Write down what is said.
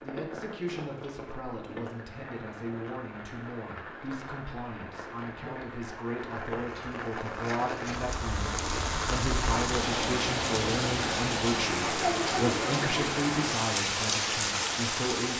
The execution of this prelate was intended as a warning to more, whose compliance, on account of his great authority both abroad and at home, and his high reputation for learning and virtue, was anxiously desired by the king, and so aided